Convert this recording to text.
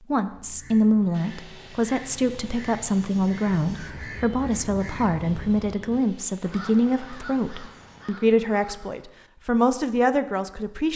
Once, in the moonlight, Cosette stooped to pick up something on the ground. Her bodice fell apart and permitted a glimpse of the beginning of her throat. Greeted her exploit, for most of the other girls could appreciate